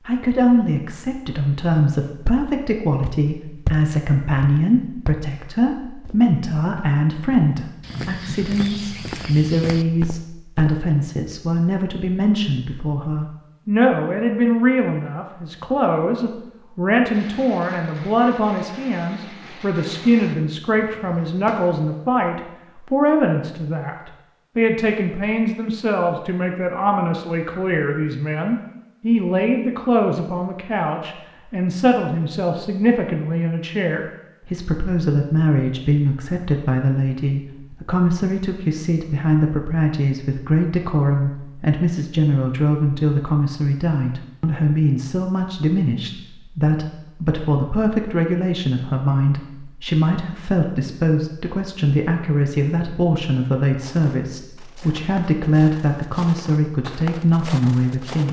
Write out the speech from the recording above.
I could only accept it on terms of perfect equality as a companion, protector, mentor and friend. Accidents, miseries and offences were never to be mentioned before her. No, it had been real enough. His clothes, rent and torn, and the blood upon his hands, where the skin had been scraped from his knuckles in the fight, bore evidence to that. They had taken pains themselves to make that ominously clear, these men. He laid the clothes upon the couch and settled himself significantly in a chair. His proposal of marriage being accepted by the lady, the commissary took his seat behind the proprieties with great decorum, and Mrs. General drove until the commissary died, her means so much diminished that, but for the perfect regulation of her mind, she might have felt disposed to question the accuracy of that portion of the late service, which had declared that the commissary could take nothing away the king.